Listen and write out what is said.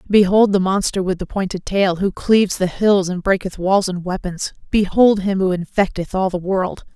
Behold the monster with the pointed tail, who cleaves the hills and breaketh walls and weapons. Behold him who infecteth all the world.